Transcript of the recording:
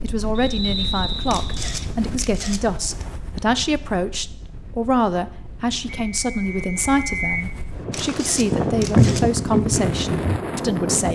It was already nearly 5 o'clock, and it was getting dusk, but as she approached, or rather, as she came suddenly within sight of them, she could see that they were in close conversation. Clifton would say